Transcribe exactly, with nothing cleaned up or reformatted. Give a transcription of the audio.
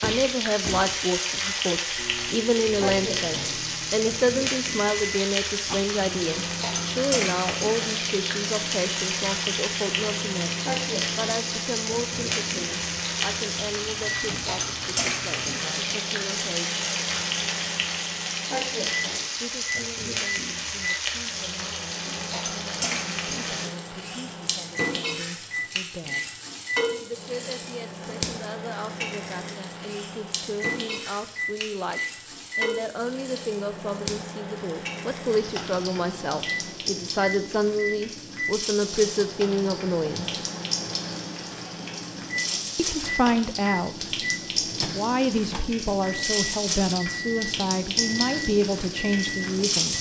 I never have life walked before, even in a landscape. And he suddenly smiled again at the strange idea. Surely now all these questions of passion, comfort, or fault no longer matter. But I've become more sympathetic, like an animal that gets out of different place to fit in occasions. It is truly amazing the peace and understanding that comes from learning to live with these misunderstandings with Dad. The care that he had taken the other out of the gutter and he could turn him out when he liked, and that only the finger of Providence sees it all. What foolish struggle myself, he decided suddenly with an oppressive feeling of annoyance. We can find out why these people are so hell bent on suicide. We might be able to change the reasons.